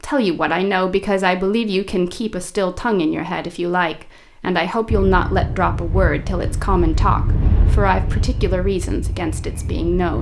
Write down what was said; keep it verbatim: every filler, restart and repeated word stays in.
tell you what I know, because I believe you can keep a still tongue in your head if you like, and I hope you'll not let drop a word till it's common talk, for I've particular reasons against its being known.